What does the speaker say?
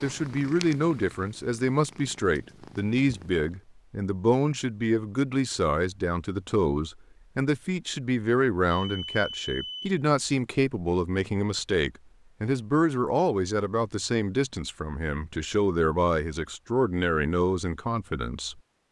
There should be really no difference, as they must be straight, the knees big, and the bone should be of goodly size down to the toes, and the feet should be very round and cat-shaped. He did not seem capable of making a mistake, and his birds were always at about the same distance from him to show thereby his extraordinary nose and confidence.